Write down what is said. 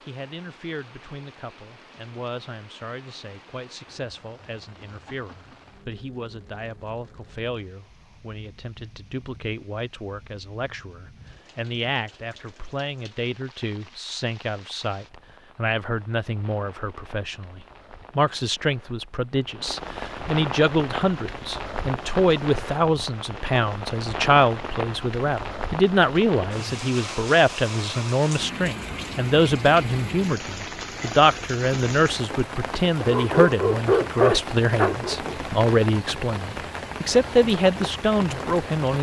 He had interfered between the couple and was, I am sorry to say, quite successful as an interferer. But he was a diabolical failure when he attempted to duplicate White's work as a lecturer, and the act, after playing a date or two, sank out of sight, and I have heard nothing more of her professionally. Marx's strength was prodigious, and he juggled hundreds and toyed with thousands of pounds as a child plays with a rattle. He did not realize that he was bereft of his enormous strength, and those about him humored him. The doctor and the nurses would pretend that he hurt him when he grasped their hands, already explained, except that he had the stones broken on